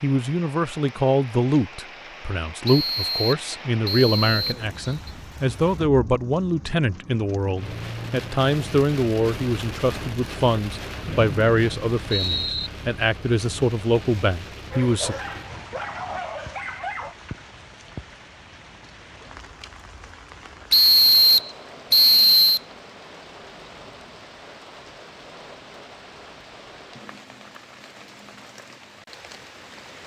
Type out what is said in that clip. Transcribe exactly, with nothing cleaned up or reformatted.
He was universally called the Lute, pronounced Lute, of course, in the real American accent, as though there were but one lieutenant in the world. At times during the war he was entrusted with funds by various other families, and acted as a sort of local bank. He was